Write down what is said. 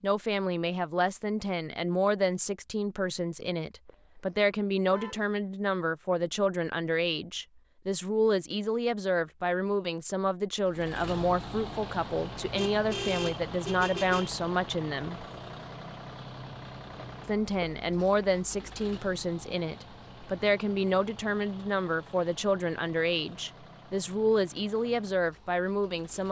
No family may have less than 10 and more than 16 persons in it, but there can be no determined number for the children under age. This rule is easily observed by removing some of the children of a more fruitful couple to any other family that does not abound so much in them. Than 10 and more than 16 persons in it, but there can be no determined number for the children under age. This rule is easily observed by removing some